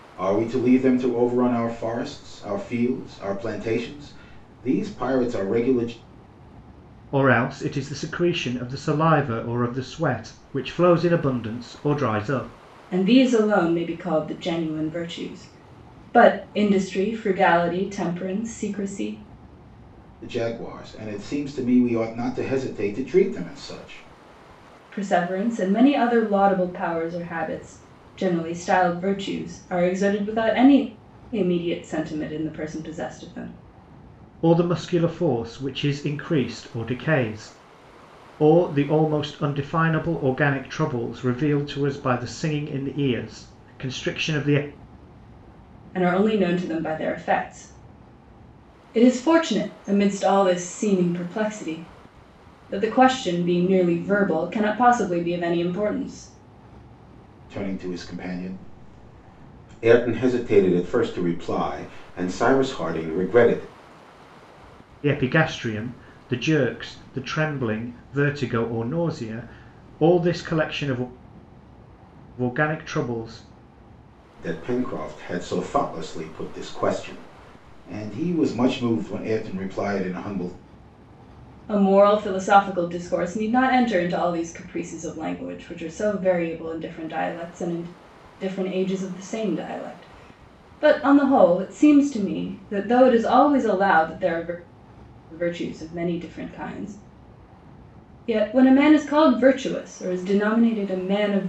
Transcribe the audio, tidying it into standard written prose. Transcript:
Are we to leave them to overrun our forests, our fields, our plantations? These pirates are regular... Or else it is the secretion of the saliva or of the sweat, which flows in abundance or dries up. And these alone may be called the genuine virtues. But industry, frugality, temperance, secrecy... The jaguars, and it seems to me we ought not to hesitate to treat them as such. Perseverance and many other laudable powers or habits, generally styled virtues, are exerted without any immediate sentiment in the person possessed of them. Or the muscular force which is increased or decays. Or the almost undefinable organic troubles revealed to us by the singing in the ears, constriction of the... and are only known to them by their effects. It is fortunate, amidst all this seeming perplexity, that the question, being merely verbal, cannot possibly be of any importance. Turning to his companion. Ayrton hesitated at first to reply, and Cyrus Harding regretted. The epigastrium, the jerks, the trembling, vertigo or nausea, all this collection of organic troubles, that Pencroft had so thoughtlessly put this question, and he was much moved when Ayrton replied in a humble... A moral philosophical discourse need not enter into all these caprices of language, which are so variable in different dialects and in different ages of the same dialect. But on the whole, it seems to me that though it is always allowed that there are virtues of many different kinds, yet when a man is called virtuous, or is denominated a man of